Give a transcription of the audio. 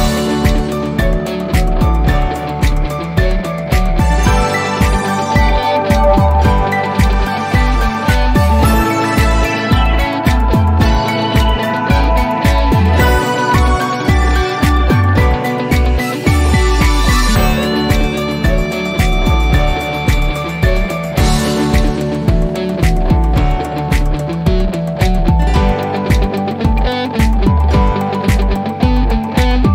(no speech)